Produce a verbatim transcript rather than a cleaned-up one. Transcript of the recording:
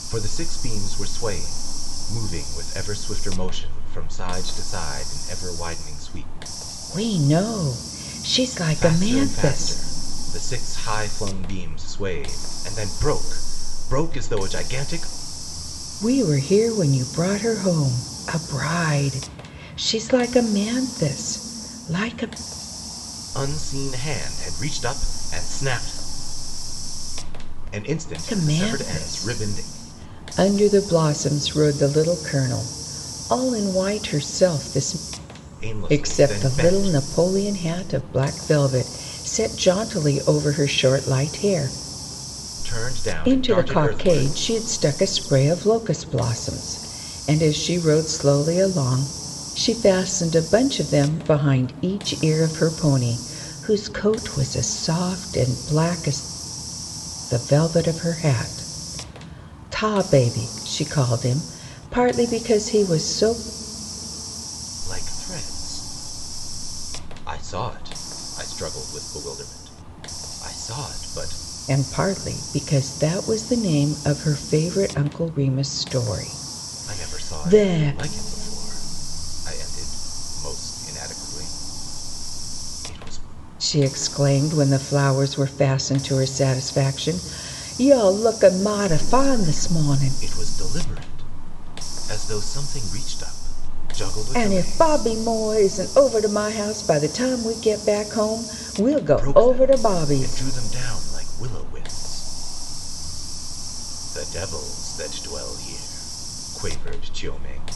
For the six beams were swaying, moving with ever swifter motion from side to side in ever-widening sweep. We know. She's like faster a mantis. And faster, the six high-flung beams swayed, and then broke, broke as though a gigantic... We were here when you brought her home, a bride. She's like a mantis, like a... Unseen hand had reached up and snapped them. An instant, the severed ends ribboned. Under the blossoms rode the little colonel, all in white herself, this aimlessly, except the bent. Little Napoleon hat of black velvet set jauntily over her short light hair. Turned down into the cockade she had stuck a spray of locust blossoms, and as she rode slowly along, she fastened a bunch of them behind each ear of her pony, whose coat was as soft and black as the velvet of her hat. Ta, baby, she called him, partly because he was so... like threads. I saw it. I struggled with bewilderment. I saw it, but... And partly because that was the name of her favorite Uncle Remus story. I never saw anything like it before, I ended, most inadequately. It was... She exclaimed when the flowers were fastened to her satisfaction. You're looking mighty fine this morning. It was deliberate, as though something reached up, juggled with And if legs. Bobby Moore isn't over to my house by the time we get back home, we'll go Broke over to Bobby's. And drew them down like willow wisps. The devils that dwell here, quavered Chiu Ming.